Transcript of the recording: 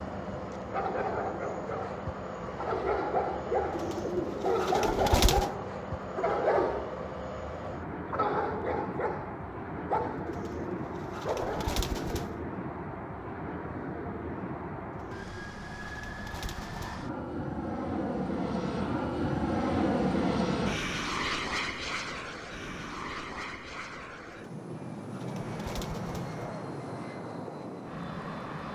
(no speech)